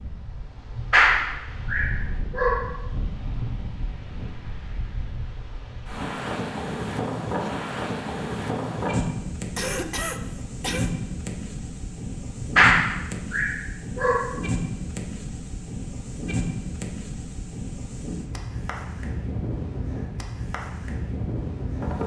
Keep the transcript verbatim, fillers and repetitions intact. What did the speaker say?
(no speech)